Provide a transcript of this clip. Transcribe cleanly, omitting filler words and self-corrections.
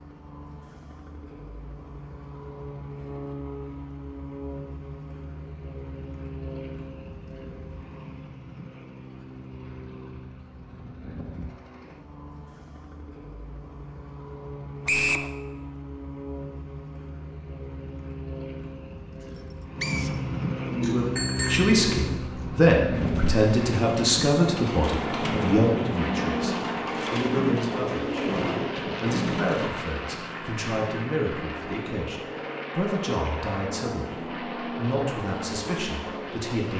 Chewinski then pretended to have discovered the body of young Demetrius in the ruins of Uxbridge, and his clerical friends contrived a miracle for the occasion. Brother John died suddenly, not without suspicion that he had been